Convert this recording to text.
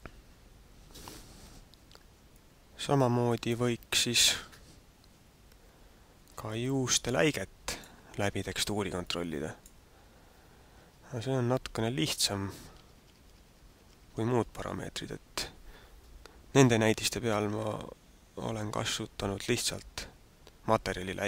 Samamoodi võiks siis ka juuste läiget läbi tekstuuri kontrollida. See on natukene lihtsam kui muud parameetrid, et nende näidiste peal ma olen kasutanud lihtsalt materjali läiget.